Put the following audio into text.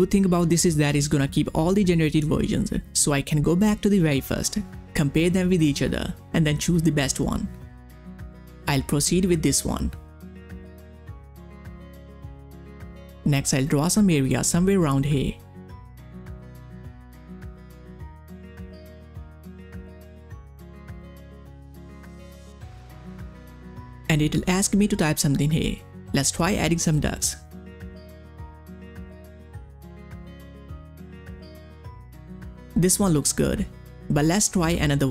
Good thing about this is that it's gonna keep all the generated versions, so I can go back to the very first, compare them with each other, and then choose the best one. I'll proceed with this one. Next, I'll draw some area somewhere around here. And it'll ask me to type something here. Let's try adding some ducks. This one looks good, but let's try another one.